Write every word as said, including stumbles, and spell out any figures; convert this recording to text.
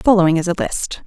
Following is a list.